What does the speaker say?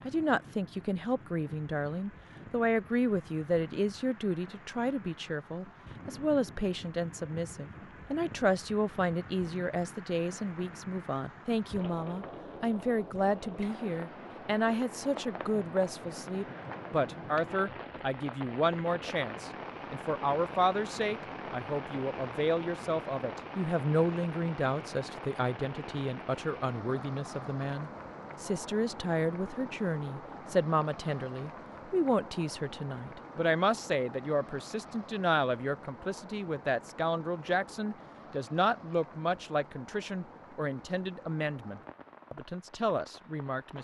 I do not think you can help grieving, darling, though I agree with you that it is your duty to try to be cheerful, as well as patient and submissive, and I trust you will find it easier as the days and weeks move on. Thank you, Mama. I am very glad to be here, and I had such a good, restful sleep. But, Arthur, I give you one more chance, and for our father's sake, I hope you will avail yourself of it. You have no lingering doubts as to the identity and utter unworthiness of the man? Sister is tired with her journey, said Mama tenderly. We won't tease her tonight. But I must say that your persistent denial of your complicity with that scoundrel Jackson does not look much like contrition or intended amendment. Tell us, remarked